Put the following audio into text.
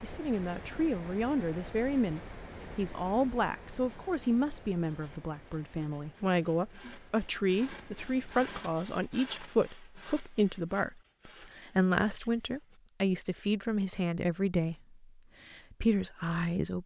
He's sitting in that tree over yonder this very minute. He's all black, so of course he must be a member of the blackbird family. When I go up a tree, the 3 front claws on each foot hook into the bark. And last winter I used to feed from his hand every day." Peter's eyes opened